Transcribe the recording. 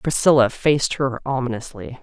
Priscilla faced her ominously.